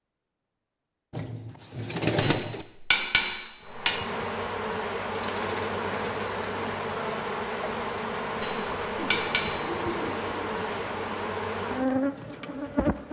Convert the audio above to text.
(no speech)